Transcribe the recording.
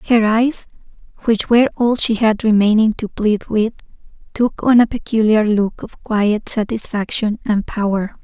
Her eyes, which were all she had remaining to plead with, took on a peculiar look of quiet satisfaction and power.